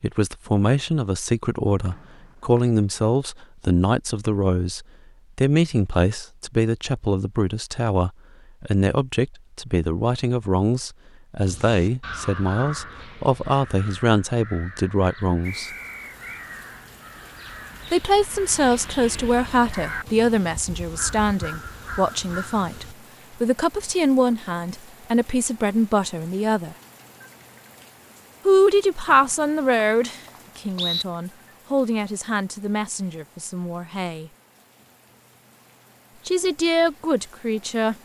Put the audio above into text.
It was the formation of a secret order, calling themselves the Knights of the Rose, their meeting place to be the chapel of the Brutus Tower, and their object to be the righting of wrongs, as they, said Miles, of Arthur his Round Table did right wrongs. They placed themselves close to where Hatter, the other messenger, was standing, watching the fight, with a cup of tea in one hand and a piece of bread and butter in the other. "Who did you pass on the road?" the king went on, holding out his hand to the messenger for some more hay. "'Tis a dear good creature,"